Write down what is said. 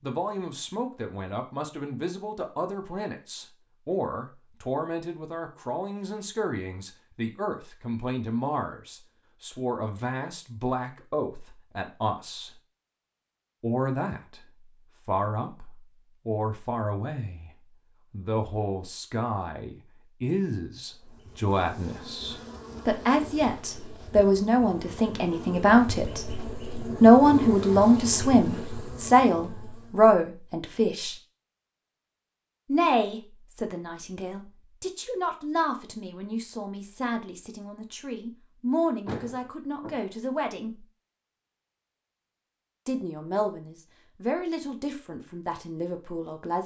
The volume of smoke that went up must have been visible to other planets, or, tormented with our crawlings and scurryings, the Earth complained to Mars, swore a vast black oath at us. Or that, far up or far away, the whole sky is gelatinous. But as yet, there was no one to think anything about it. No one who would long to swim, sail, row, and fish. "Nay," said the Nightingale, "did you not laugh at me when you saw me sadly sitting on the tree, mourning because I could not go to the wedding?" Sydney or Melbourne is very little different from that in Liverpool or Glasgow.